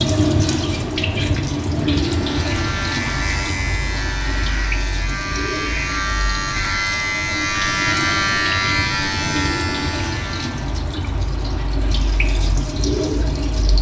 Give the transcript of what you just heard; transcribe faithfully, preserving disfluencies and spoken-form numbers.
(no speech)